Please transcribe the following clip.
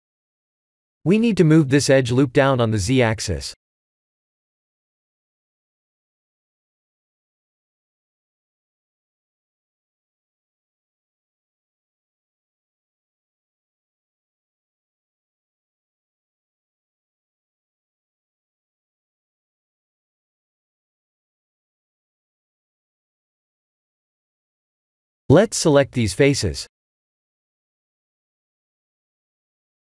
We need to move this edge loop down on the z-axis. Let's select these faces.